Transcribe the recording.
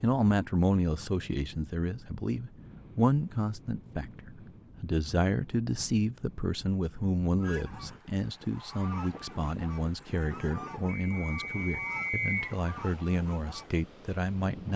In all matrimonial associations there is, I believe, one constant factor, a desire to deceive the person with whom one lives as to some weak spot in one's character or in one's career. Until I heard Leonora state that I might